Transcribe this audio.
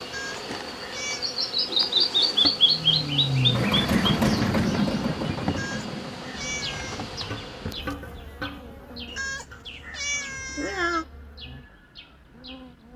(no speech)